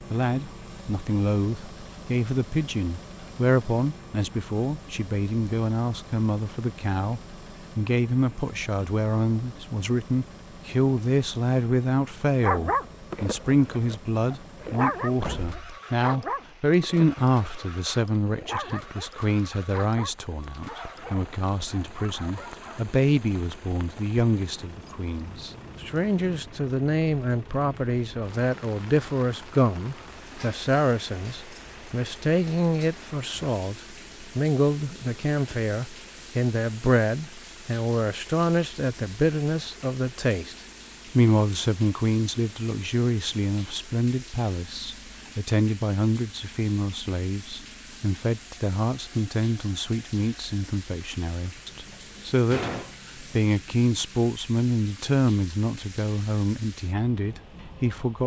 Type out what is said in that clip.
The lad, nothing loath, gave her the pigeon, whereupon, as before, she bade him go and ask her mother for the cow, and gave him a potsherd whereon was written, "Kill this lad without fail, and sprinkle his blood like water." Now very soon after the 7 wretched hapless queens had their eyes torn out and were cast into prison, a baby was born to the youngest of the queens. Strangers to the name and properties of that odoriferous gum, the Saracens, mistaking it for salt, mingled the camphor in their bread, and were astonished at the bitterness of the taste. Meanwhile the 7 queens lived luxuriously in a splendid palace, attended by hundreds of female slaves, and fed to their heart's content on sweetmeats and confectionery, so that, being a keen sportsman and determined not to go home empty-handed, he forgot